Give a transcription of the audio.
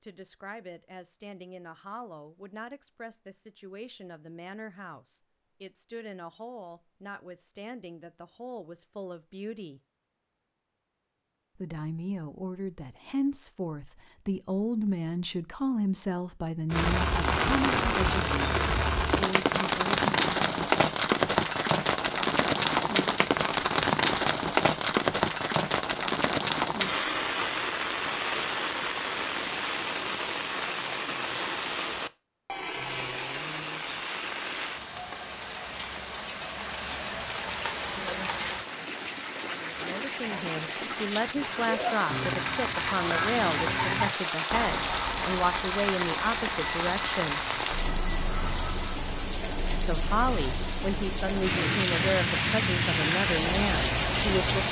To describe it as standing in a hollow would not express the situation of the manor house. It stood in a hole, notwithstanding that the hole was full of beauty. The daimyo ordered that henceforth the old man should call himself by the name of He let his glass drop with a click upon the rail which protected the hedge, and walked away in the opposite direction. So Folly, when he suddenly became aware of the presence of another man, who was looking